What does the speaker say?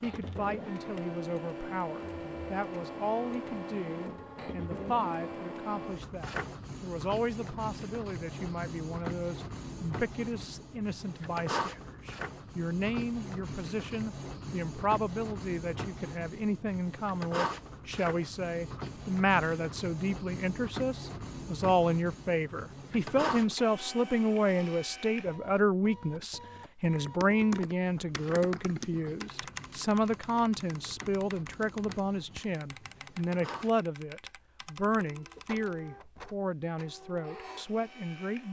He could fight until he was overpowered. That was all he could do, and the 5 could accomplish that. There was always the possibility that you might be one of those ubiquitous innocent bystanders. Your name, your position, the improbability that you could have anything in common with, shall we say, the matter that so deeply interests us, was all in your favor. He felt himself slipping away into a state of utter weakness, and his brain began to grow confused. Some of the contents spilled and trickled upon his chin, and then a flood of it, burning fury, poured down his throat. Sweat in great